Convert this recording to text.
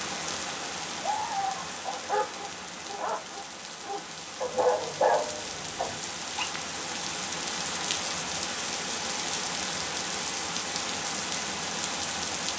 (no speech)